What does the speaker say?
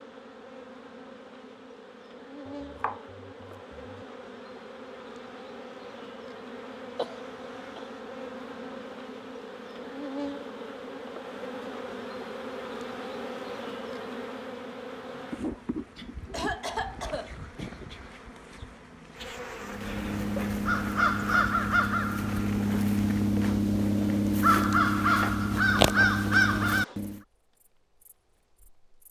(no speech)